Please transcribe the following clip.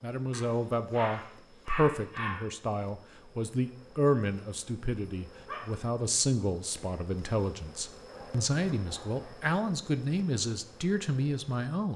Mademoiselle Vaubois, perfect in her style, was the ermine of stupidity, without a single spot of intelligence. Anxiety, Miss Gwilt. Alan's good name is as dear to me as my own.